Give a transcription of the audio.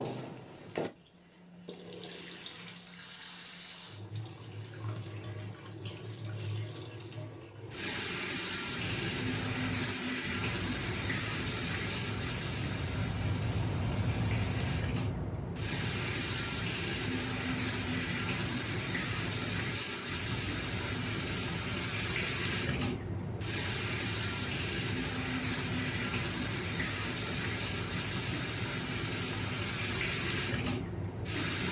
(no speech)